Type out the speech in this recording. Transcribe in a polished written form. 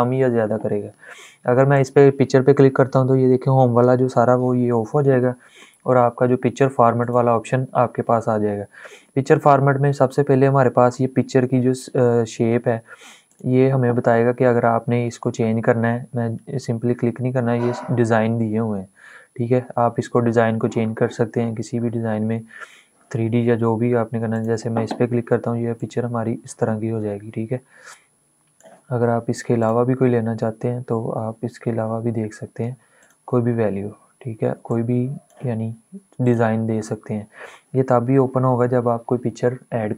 कम या ज़्यादा करेगा। अगर मैं इस पर पिक्चर पे क्लिक करता हूँ तो ये देखिए होम वाला जो सारा वो ये ऑफ हो जाएगा और आपका जो पिक्चर फॉर्मेट वाला ऑप्शन आपके पास आ जाएगा। पिक्चर फॉर्मेट में सबसे पहले हमारे पास ये पिक्चर की जो शेप है ये हमें बताएगा कि अगर आपने इसको चेंज करना है, मैं सिंपली क्लिक नहीं करना है, ये डिज़ाइन दिए हुए हैं, ठीक है। आप इसको डिज़ाइन को चेंज कर सकते हैं किसी भी डिज़ाइन में, 3D या जो भी आपने करना है। जैसे मैं इस पर क्लिक करता हूँ ये पिक्चर हमारी इस तरह की हो जाएगी, ठीक है। अगर आप इसके अलावा भी कोई लेना चाहते हैं तो आप इसके अलावा भी देख सकते हैं कोई भी वैल्यू, ठीक है, कोई भी यानी डिज़ाइन दे सकते हैं। ये तब भी ओपन होगा जब आप कोई पिक्चर ऐड